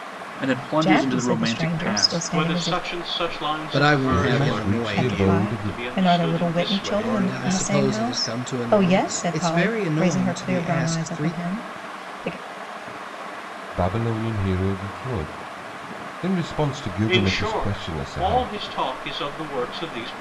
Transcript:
And then plunges into the romantic past. Whether such and such lines. But I won't have no idea. And are there little Whitney children in the same house? Oh yes, said Polly, raising her clear brown eyes up at him. Babylonian hero Claude. In response to Gilgamesh's question as to all his talk is of the works of these